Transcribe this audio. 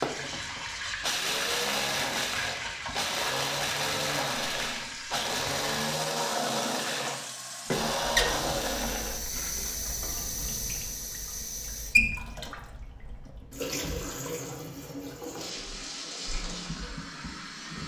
(no speech)